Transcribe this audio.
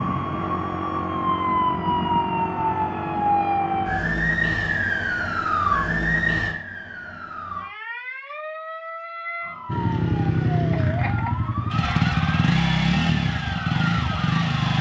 (no speech)